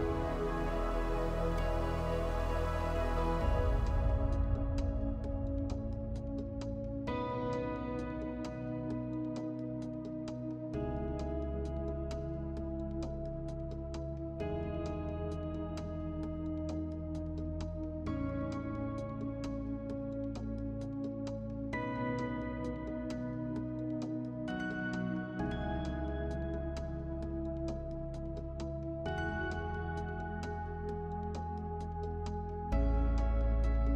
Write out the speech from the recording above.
(no speech)